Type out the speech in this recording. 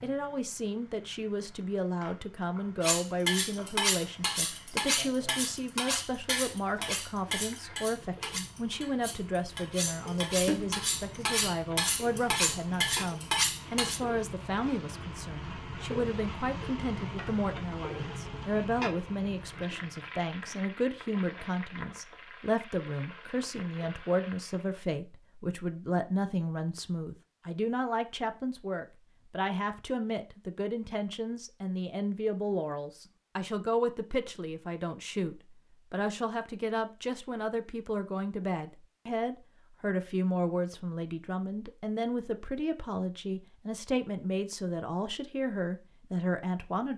It had always seemed that she was to be allowed to come and go by reason of her relationship, but that she was to receive no special mark of confidence or affection. When she went up to dress for dinner on the day of his expected arrival, Lord Rufford had not come, and as far as the family was concerned, she would have been quite contented with the Morton alliance. Arabella, with many expressions of thanks and a good-humoured countenance, left the room, cursing the untowardness of her fate, which would let nothing run smooth. I do not like Chaplin's work, but I have to admit the good intentions and the enviable laurels. I shall go with the Pytchley if I don't shoot, but I shall have to get up just when other people are going to bed. Head heard a few more words from Lady Drummond, and then with a pretty apology and a statement made so that all should hear her, that her Aunt Juana